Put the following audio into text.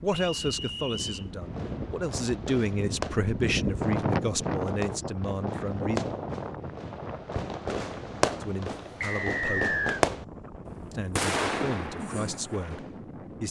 What else has Catholicism done? What else is it doing in its prohibition of reading the Gospel and in its demand for unreason to an infallible Pope? And the fulfillment of Christ's word